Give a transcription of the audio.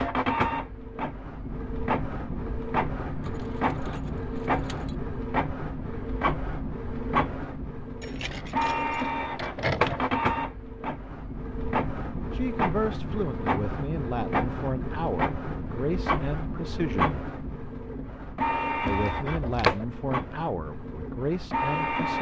She conversed fluently with me in Latin for an hour, with grace and precision.